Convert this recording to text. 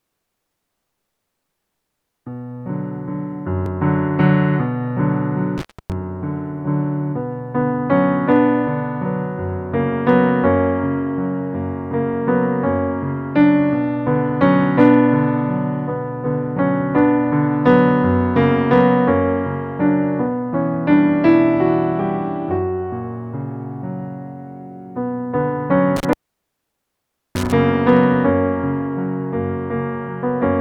(no speech)